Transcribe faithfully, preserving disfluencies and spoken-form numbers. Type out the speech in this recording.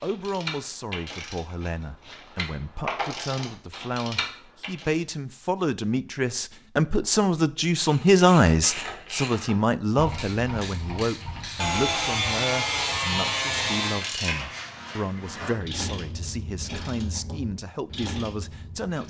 Oberon was sorry for poor Helena, and when Puck returned with the flower, he bade him follow Demetrius and put some of the juice on his eyes, so that he might love Helena when he woke, and looked on her much as she loved him. Oberon was very sorry to see his kind scheme to help these lovers turn out